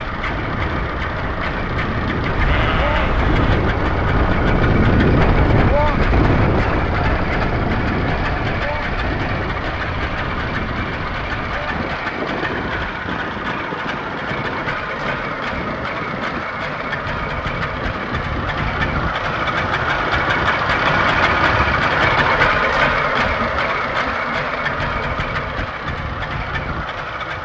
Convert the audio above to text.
(no speech)